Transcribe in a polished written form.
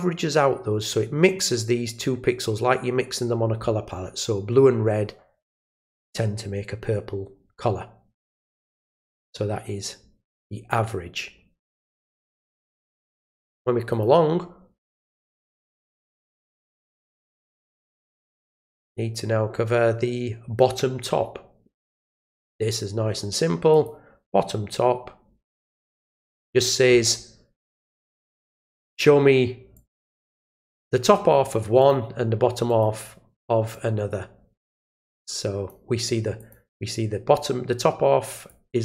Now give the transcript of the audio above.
averages out those, so it mixes these two pixels like you're mixing them on a colour palette. So blue and red tend to make a purple colour. So that is the average. When we come along, need to now cover the bottom top. This is nice and simple. Bottom top just says, show me the top half of one and the bottom half of another. So we see the top half